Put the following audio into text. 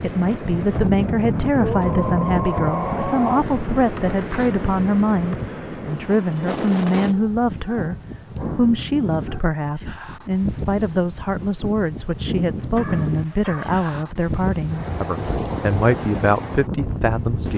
It might be that the banker had terrified this unhappy girl with some awful threat that had preyed upon her mind, and driven her from the man who loved her, whom she loved perhaps, in spite of those heartless words which she had spoken in the bitter hour of their parting. And might be about 50 fathoms deep.